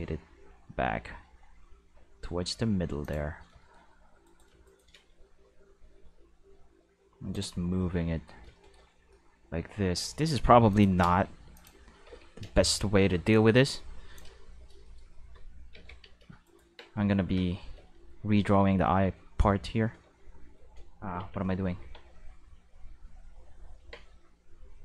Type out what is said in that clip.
it back towards the middle there. I'm just moving it like this. This is probably not the best way to deal with this. I'm gonna be redrawing the eye part here. What am I doing?